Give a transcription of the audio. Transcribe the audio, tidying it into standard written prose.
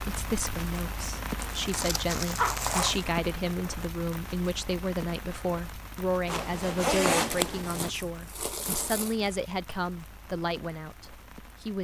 "It's this way, Noakes," she said gently, as she guided him into the room in which they were the night before, roaring as of a billow breaking on the shore. And suddenly as it had come, the light went out.